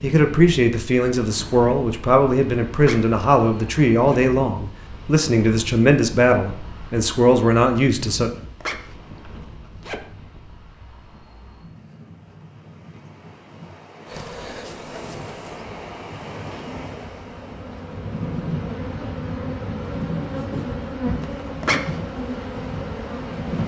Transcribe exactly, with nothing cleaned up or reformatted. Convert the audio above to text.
He could appreciate the feelings of the squirrel, which probably had been imprisoned in a hollow of the tree all day long, listening to this tremendous battle, and squirrels were not used to such...